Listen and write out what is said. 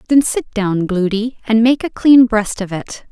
Then sit down, Glooty, and make a clean breast of it.